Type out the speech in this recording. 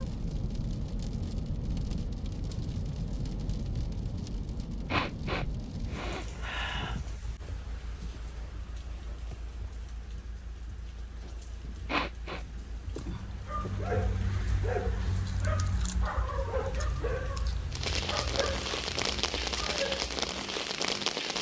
(no speech)